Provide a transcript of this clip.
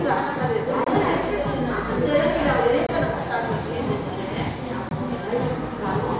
(no speech)